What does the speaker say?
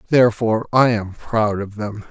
Therefore I am proud of them.